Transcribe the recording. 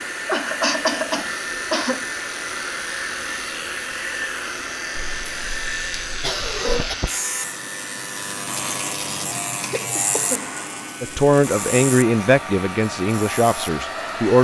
A torrent of angry invective against the English officers. He ordered